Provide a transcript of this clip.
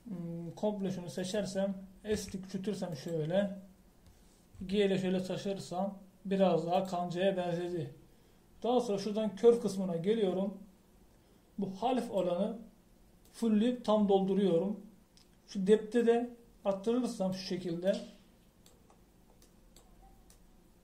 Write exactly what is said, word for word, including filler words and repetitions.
Hmm, komple şunu seçersem, esti küçültürsem şöyle, G ile şöyle taşırsam biraz daha kancaya benzedi. Daha sonra şuradan kör kısmına geliyorum. Bu half olanı fullleyip tam dolduruyorum. Şu depth'te de arttırırsam şu şekilde